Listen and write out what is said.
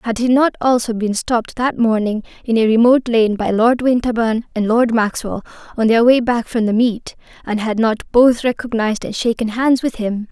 had he not also been stopped that morning in a remote lane by Lord Winterbourne and Lord Maxwell on their way back from the meet, and had not both recognized and shaken hands with him,